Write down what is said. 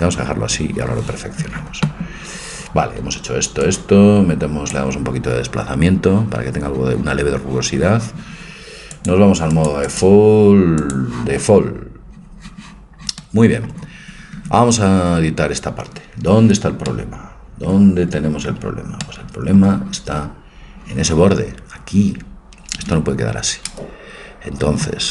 Vamos a dejarlo así y ahora lo perfeccionamos. Vale, hemos hecho esto, le damos un poquito de desplazamiento para que tenga algo de una leve rugosidad. Nos vamos al modo default. Muy bien. Vamos a editar esta parte. ¿Dónde está el problema? ¿Dónde tenemos el problema? Pues el problema está en ese borde, aquí. Esto no puede quedar así. Entonces,